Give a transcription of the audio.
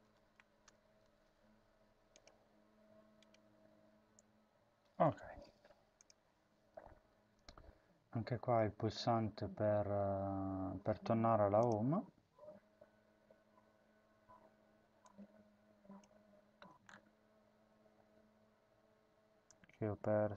Ok, anche qua il pulsante per tornare alla home. Che ho perso.